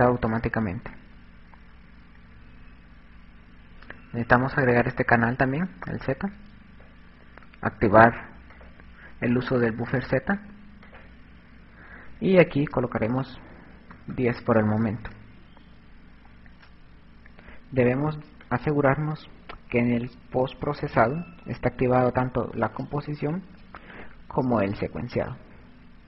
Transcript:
automáticamente. Necesitamos agregar este canal también, el Z, activar el uso del buffer Z, y aquí colocaremos 10 por el momento. Debemos asegurarnos que en el post procesado está activado tanto la composición como el secuenciado.